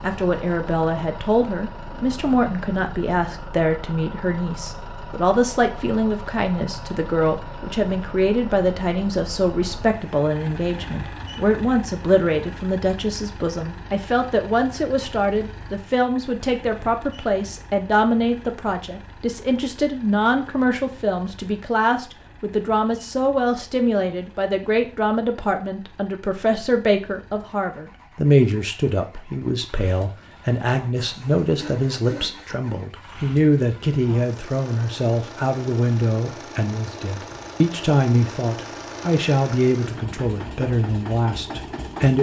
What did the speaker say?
After what Arabella had told her, Mr. Morton could not be asked there to meet her niece; but all the slight feeling of kindness to the girl which had been created by the tidings of so respectable an engagement were at once obliterated from the Duchess's bosom. I felt that once it was started, the films would take their proper place and dominate the project. Disinterested, non-commercial films to be classed with the dramas so well stimulated by the great drama department under Professor Baker of Harvard. The Major stood up. He was pale, and Agnes noticed that his lips trembled. He knew that Kitty had thrown herself out of the window and was dead. Each time he thought, I shall be able to control it better than the last. And